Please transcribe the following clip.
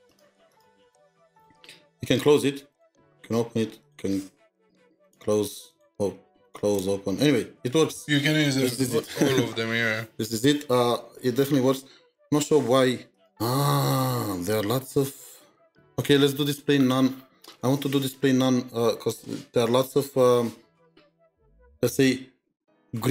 You can close it. You can open it. You can close. Oh, close, open. Anyway, it works. You can use it. All of them, yeah. This is it. It definitely works. I'm not sure why. There are lots of. Okay, let's do display none. I want to do display none because there are lots of, let's say,